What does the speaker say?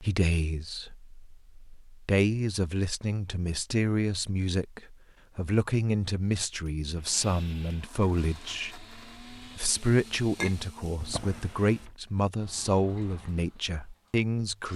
Days of listening to mysterious music, of looking into mysteries of sun and foliage, of spiritual intercourse with the great mother soul of nature, things